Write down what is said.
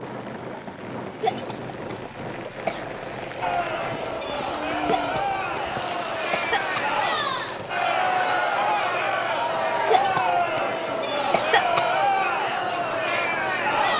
(no speech)